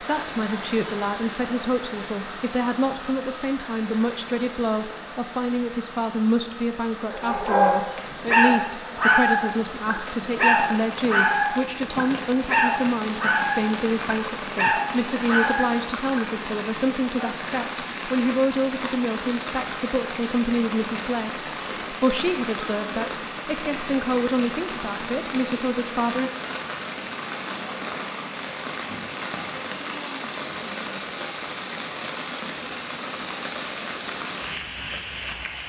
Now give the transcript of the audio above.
That might have cheered the lad and fed his hopes a little, if there had not come at the same time the much-dreaded blow of finding that his father must be a bankrupt after all. At least, the creditors must be asked to take less than their due, which to Tom's untechnical mind was the same thing as bankruptcy. Mr. Dean was obliged to tell Mrs. Tulliver something to that effect when he rode over to the mill to inspect the book in company with Mrs. Glegg, for she had observed that, if Guest & Co. would only think about it, Mr. Tulliver's father